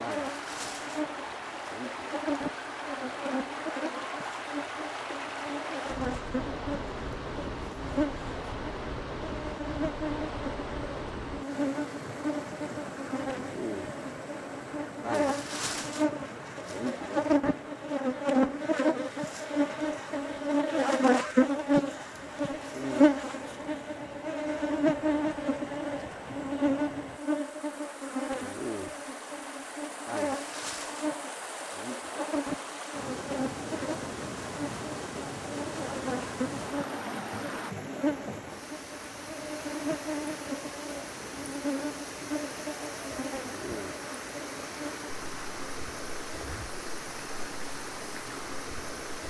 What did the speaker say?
(no speech)